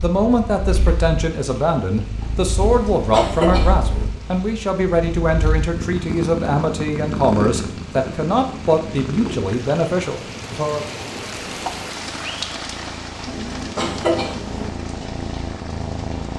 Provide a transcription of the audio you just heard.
The moment that this pretension is abandoned, the sword will drop from our grasp, and we shall be ready to enter into treaties of amity and commerce that cannot but be mutually beneficial.